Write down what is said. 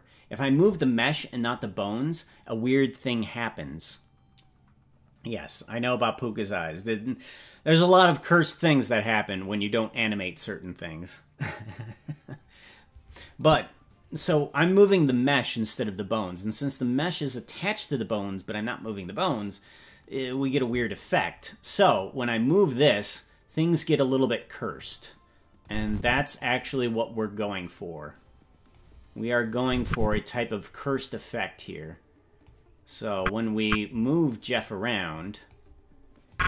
If I move the mesh and not the bones, a weird thing happens. Yes, I know about Puka's eyes. There's a lot of cursed things that happen when you don't animate certain things. But, so I'm moving the mesh instead of the bones. And since the mesh is attached to the bones, but I'm not moving the bones, we get a weird effect. So, when I move this, things get a little bit cursed. And that's actually what we're going for. We are going for a type of cursed effect here. So when we move Jeff around,